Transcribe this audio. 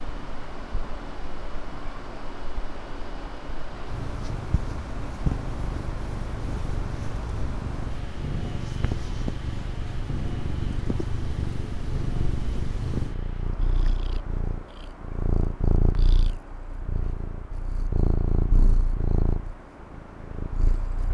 (no speech)